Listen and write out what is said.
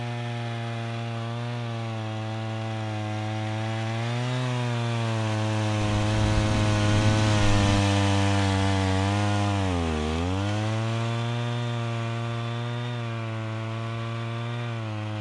(no speech)